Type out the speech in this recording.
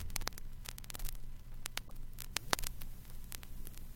(no speech)